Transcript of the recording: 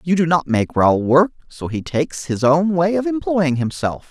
You do not make Raoul work, so he takes his own way of employing himself.